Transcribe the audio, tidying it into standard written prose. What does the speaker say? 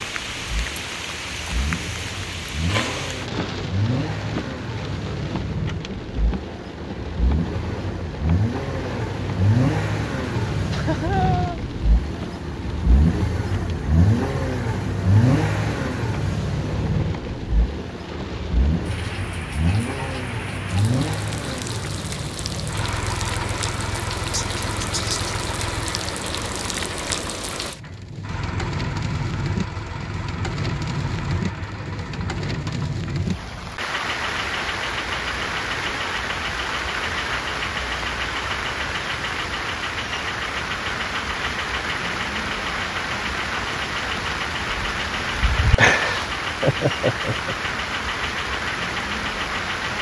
(no speech)